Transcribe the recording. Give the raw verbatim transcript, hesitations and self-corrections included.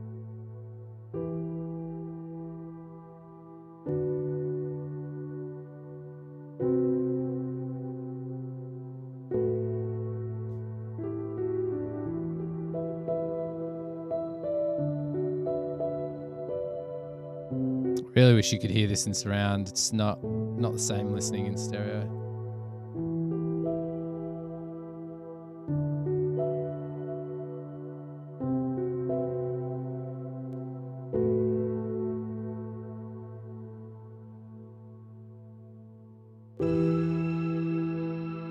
Really wish you could hear this in surround. It's not not the same listening in stereo.